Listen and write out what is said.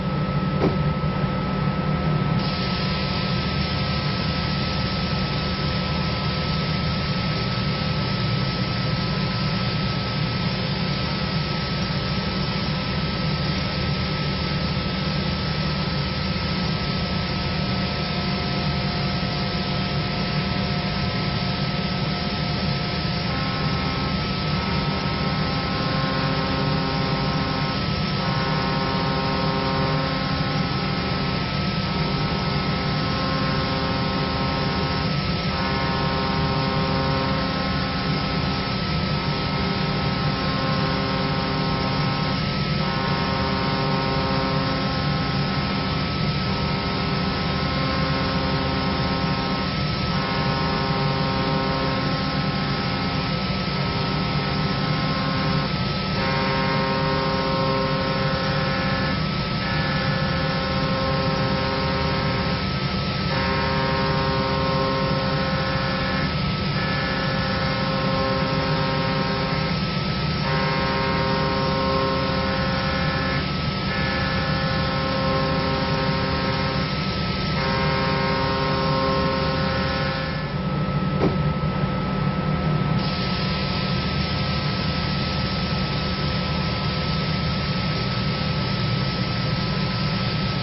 (no speech)